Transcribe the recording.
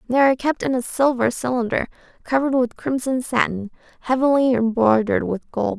They are kept in a silver cylinder, covered with crimson satin, heavily embroidered with gold.